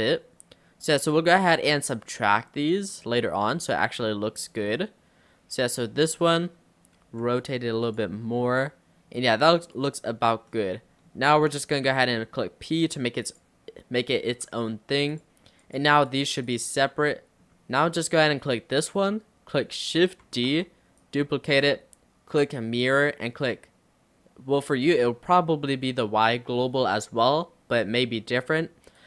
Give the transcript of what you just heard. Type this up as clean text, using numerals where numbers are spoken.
it. So yeah, so we'll go ahead and subtract these later on, so it actually looks good. So yeah, so this one, rotate it a little bit more, and yeah, that looks about good. Now we're just gonna go ahead and click P to make it its own thing, and now these should be separate. Now just go ahead and click this one, click Shift D, duplicate it, click mirror, and click, well, for you it will probably be the Y global as well, but it may be different.